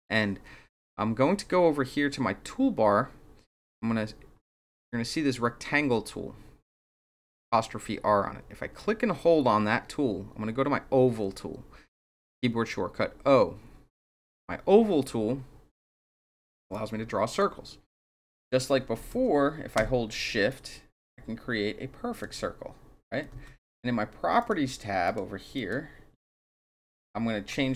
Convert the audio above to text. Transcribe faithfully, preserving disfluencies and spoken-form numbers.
And I'm going to go over here to my toolbar. I'm gonna you're gonna see this rectangle tool, apostrophe R on it. If I click and hold on that tool, I'm gonna go to my oval tool, keyboard shortcut O. My oval tool allows me to draw circles. Just like before, if I hold shift, I can create a perfect circle, right? And in my properties tab over here, I'm going to change